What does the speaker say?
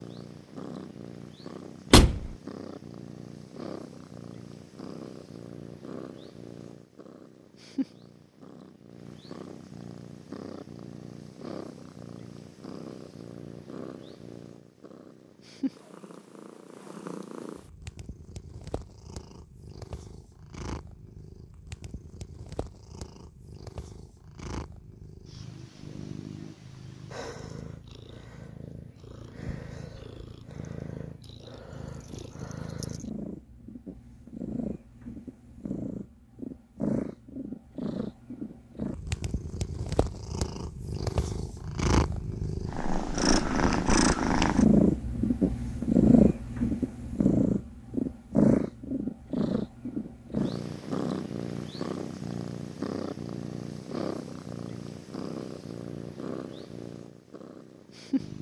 (no speech)